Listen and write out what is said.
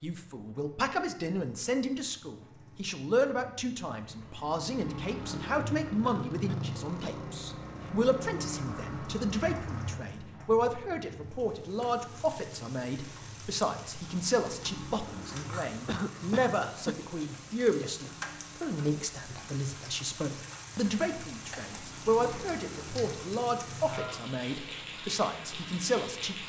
You fool, we'll pack up his dinner and send him to school. He shall learn about 2 times and parsing and capes and how to make money with inches on papes. We'll apprentice him then to the drapery trade, where I've heard it reported large profits are made. Besides, he can sell us cheap buttons and grain. Never, said the Queen furiously, pulling an inkstand at Elizabeth as she spoke. The drapery trade, where I've heard it reported large profits are made. Besides, he can sell us cheap